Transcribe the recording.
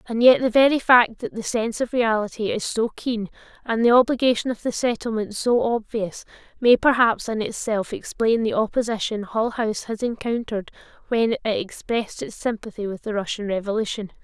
And yet the very fact that the sense of reality is so keen and the obligation of the settlement so obvious may perhaps in itself explain the opposition Hull House has encountered when it expressed its sympathy with the Russian Revolution.